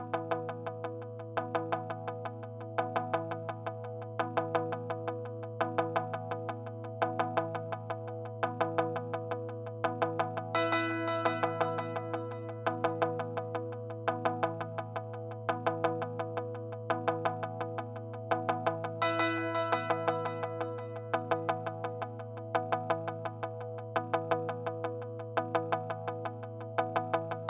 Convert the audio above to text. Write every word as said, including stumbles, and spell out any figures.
(no speech)